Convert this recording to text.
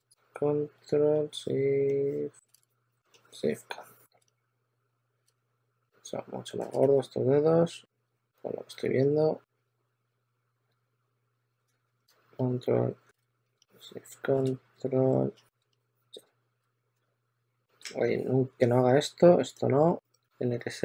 Control Shift. Son mucho más gordos estos dedos, por lo que estoy viendo. Control Shift. Oye, que no haga esto no. Tiene que ser